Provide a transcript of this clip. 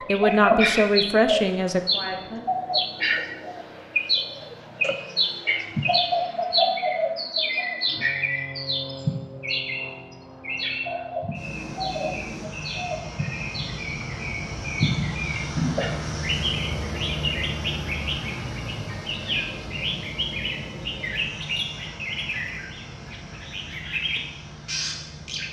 It would not be so refreshing as a quiet place.